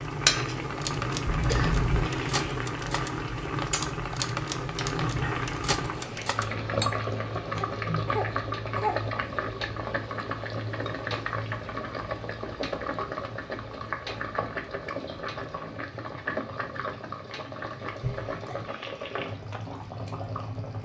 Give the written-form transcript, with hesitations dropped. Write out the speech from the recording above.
(no speech)